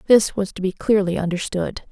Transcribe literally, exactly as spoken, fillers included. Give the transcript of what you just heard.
This was to be clearly understood.